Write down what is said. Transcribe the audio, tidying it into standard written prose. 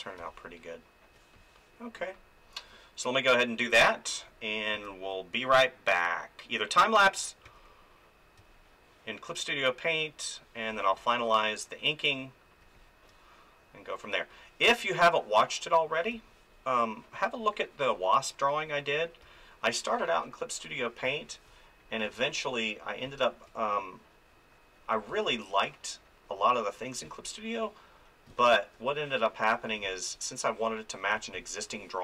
turned out pretty good. Okay, so let me go ahead and do that, and we'll be right back. Either time-lapse in Clip Studio Paint, and then I'll finalize the inking and go from there. If you haven't watched it already, have a look at the wasp drawing I did. I started out in Clip Studio Paint, and eventually I ended up, I really liked a lot of the things in Clip Studio, but what ended up happening is, since I wanted it to match an existing drawing,